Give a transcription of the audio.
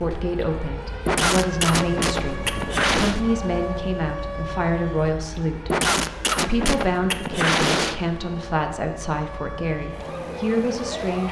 Fort gate opened. What is now Main Street. Company's men came out and fired a royal salute. The people bound for carriages camped on the flats outside Fort Garry. Here was a strange